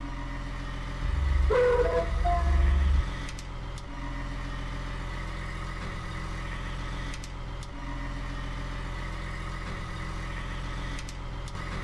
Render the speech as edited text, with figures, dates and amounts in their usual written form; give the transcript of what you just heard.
(no speech)